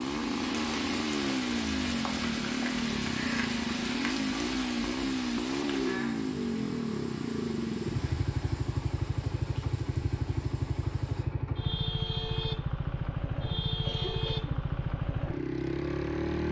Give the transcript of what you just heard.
(no speech)